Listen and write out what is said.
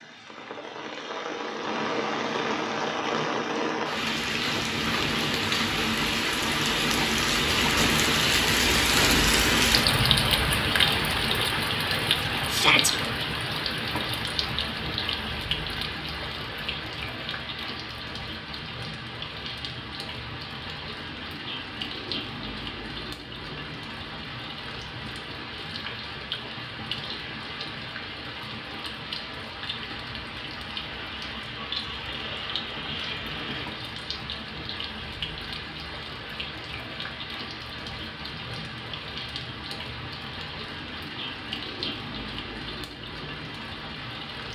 Fat.